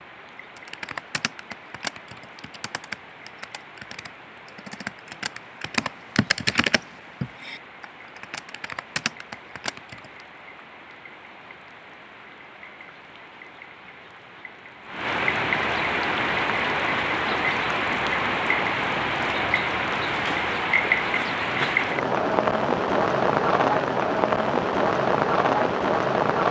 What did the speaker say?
(no speech)